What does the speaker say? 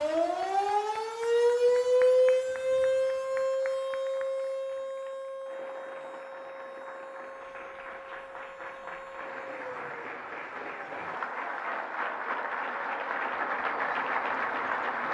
(no speech)